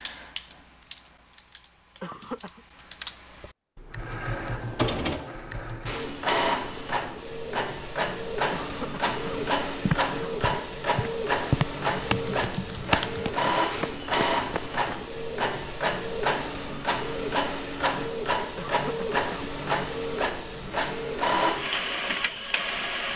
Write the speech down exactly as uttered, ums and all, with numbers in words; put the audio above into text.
(no speech)